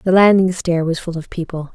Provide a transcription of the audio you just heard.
The landing stair was full of people.